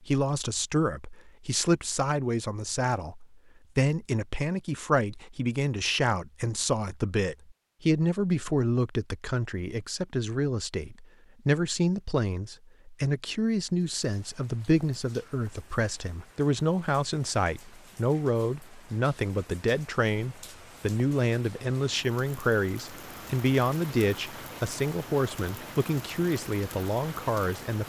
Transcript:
He lost a stirrup. He slipped sideways on the saddle. Then, in a panicky fright, he began to shout and saw at the bit. He had never before looked at the country except as real estate, never seen the plains, and a curious new sense of the bigness of the earth oppressed him. There was no house in sight, no road, nothing but the dead train, the new land of endless shimmering prairies, and beyond the ditch, a single horseman looking curiously at the long cars and the